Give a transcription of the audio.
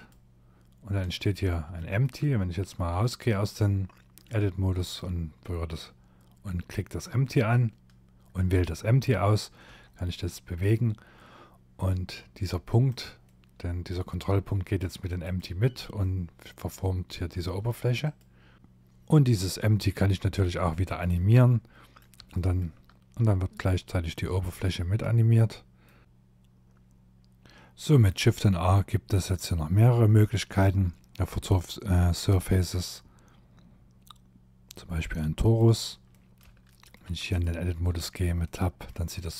Und dann entsteht hier ein Empty. Wenn ich jetzt mal rausgehe aus dem Edit-Modus und berühre das und klicke das Empty an und wähle das Empty aus, kann ich das bewegen. Und dieser Punkt, denn dieser Kontrollpunkt geht jetzt mit dem Empty mit und verformt hier diese Oberfläche. Und dieses Empty kann ich natürlich auch wieder animieren. Und dann wird gleichzeitig die Oberfläche mit animiert. So, mit Shift und A gibt es jetzt hier noch mehrere Möglichkeiten für Surfaces. Zum Beispiel ein Torus. Wenn ich hier in den Edit-Modus gehe mit Tab, dann sieht das